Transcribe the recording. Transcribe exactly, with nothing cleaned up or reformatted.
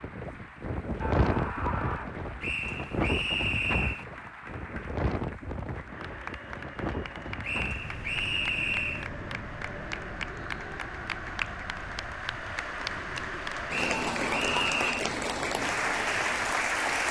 (no speech)